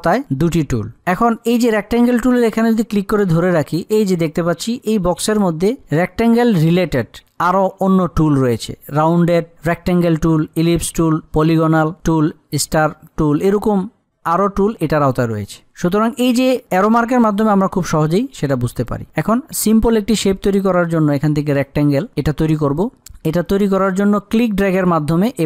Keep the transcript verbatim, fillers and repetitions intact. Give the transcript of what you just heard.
তাই দুটি টুল। এখন এই যে রেক্ট্যাঙ্গেল টুলের এখানে যদি ক্লিক করে ধরে রাখি, এই যে দেখতে পাচ্ছি এই বক্সের মধ্যে রেক্ট্যাঙ্গেল রিলেটেড আরো অন্য টুল রয়েছে, রাউন্ডেড, রেক্ট্যাঙ্গেল টুল, ইলিপস টুল, পলিগনাল টুল, স্টার টুল, এরকম আরো টুল এটার আওতায় রয়েছে। সুতরাং এই যে অ্যারো মার্কের মাধ্যমে আমরা খুব সহজেই সেটা বুঝতে পারি। এখন সিম্পল একটি শেপ তৈরি করার জন্য এখান থেকে রেক্ট্যাঙ্গেল এটা তৈরি করব। এটা তৈরি করার জন্য ক্লিক ড্র্যাগের মাধ্যমে